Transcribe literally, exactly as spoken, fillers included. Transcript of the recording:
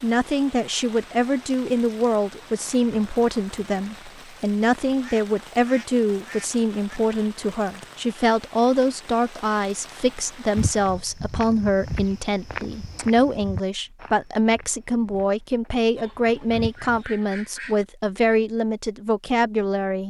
Nothing that she would ever do in the world would seem important to them, and nothing they would ever do would seem important to her. She felt all those dark eyes fix themselves upon her intently. No English, but a Mexican boy can pay a great many compliments with a very limited vocabulary.